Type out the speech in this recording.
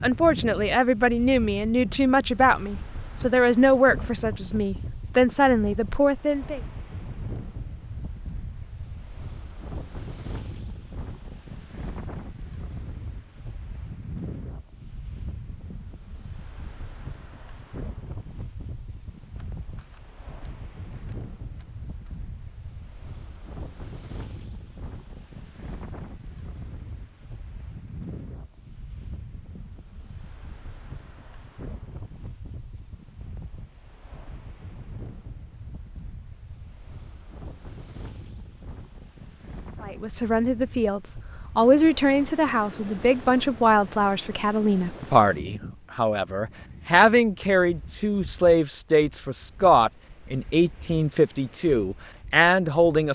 Unfortunately everybody knew me and knew too much about me, so there was no work for such as me. Then suddenly the poor thin thing was to run through the fields, always returning to the house with a big bunch of wildflowers for Catalina. Party, however, having carried 2 slave states for Scott in 1852 and holding a